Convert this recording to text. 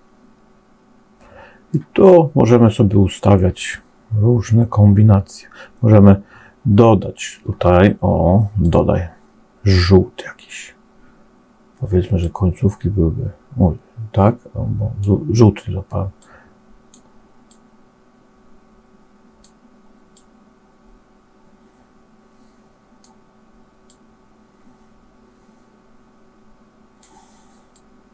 I tu możemy sobie ustawiać różne kombinacje. Możemy dodać tutaj, dodaj żółty jakiś. Powiedzmy, że końcówki byłyby, tak, bo żółty zapal.